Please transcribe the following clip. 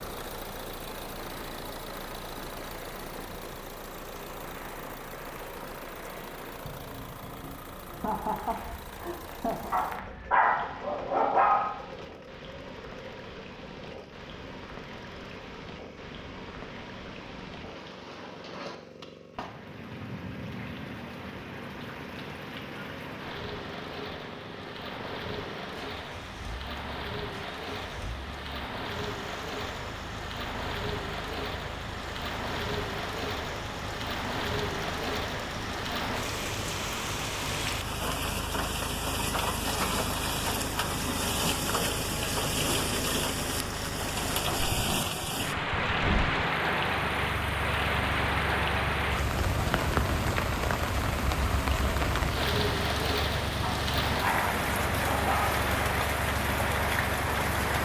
(no speech)